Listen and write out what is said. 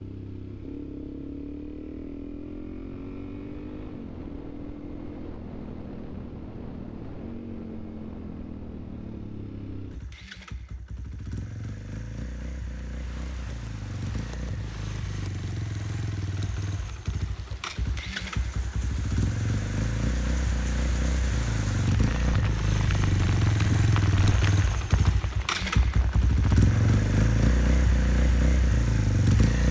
(no speech)